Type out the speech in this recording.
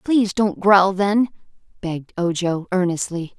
Please don't growl then, begged Ojo earnestly.